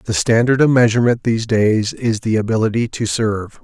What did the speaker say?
The standard of measurement these days is the ability to serve.